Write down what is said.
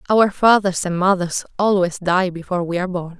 Our fathers and mothers always die before we are born.